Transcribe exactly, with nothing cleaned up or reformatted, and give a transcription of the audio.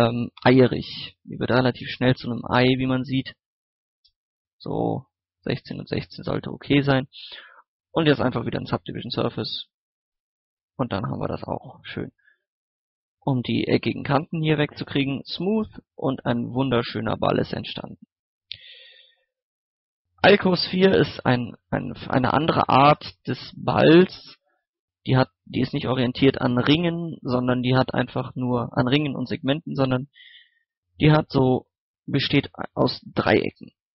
ähm, eierig. Die wird relativ schnell zu einem Ei, wie man sieht. So sechzehn und sechzehn sollte okay sein. Und jetzt einfach wieder ein Subdivision Surface. Und dann haben wir das auch schön. Um die eckigen Kanten hier wegzukriegen, smooth, und ein wunderschöner Ball ist entstanden. Alcosphere ist ein, ein, eine andere Art des Balls. Die hat, die ist nicht orientiert an Ringen, sondern die hat einfach nur an Ringen und Segmenten, sondern die hat so, besteht aus Dreiecken.